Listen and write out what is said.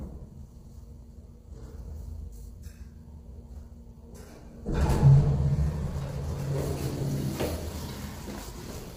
(no speech)